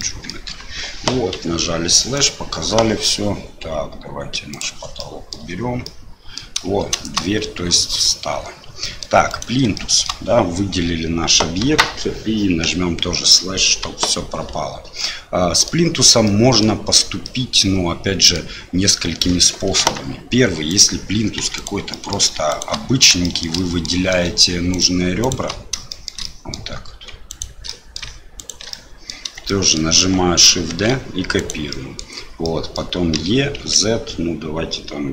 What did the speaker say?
Вот, нажали слэш, показали все. Так, давайте наш потолок уберем. Вот, дверь, то есть встала. Так, плинтус, да, выделили наш объект и нажмем тоже слэш, чтобы все пропало. С плинтусом можно поступить, ну, опять же, несколькими способами. Первый, если плинтус какой-то просто обычненький, вы выделяете нужные ребра. Вот так вот. Тоже нажимаю Shift-D и копирую. Вот, потом E, Z, ну, давайте там